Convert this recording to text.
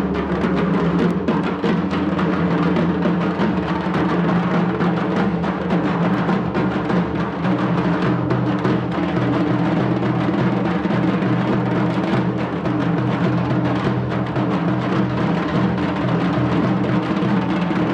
(no speech)